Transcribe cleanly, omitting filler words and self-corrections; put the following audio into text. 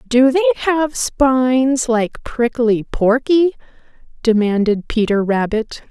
Do they have spines like Prickly Porky?" demanded Peter Rabbit.